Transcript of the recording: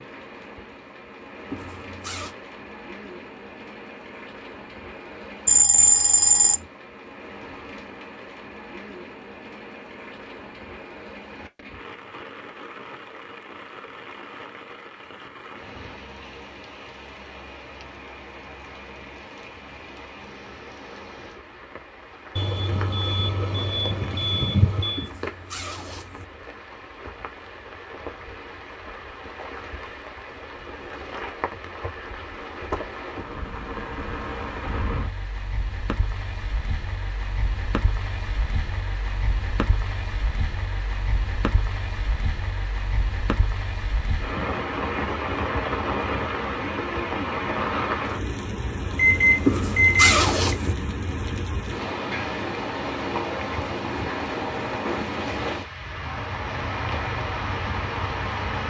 (no speech)